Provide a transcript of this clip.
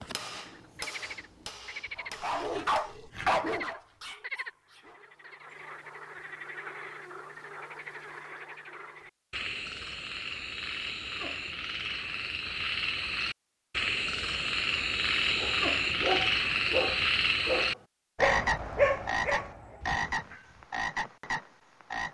(no speech)